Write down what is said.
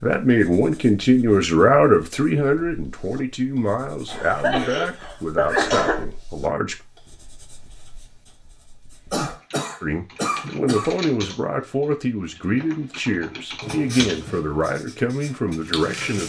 That made one continuous route of 322 miles out and back without stopping. A large when the pony was brought forth, he was greeted with cheers. He again for the rider coming from the direction of